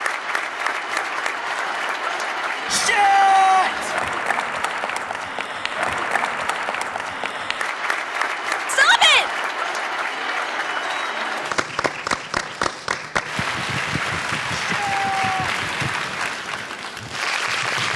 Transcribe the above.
(no speech)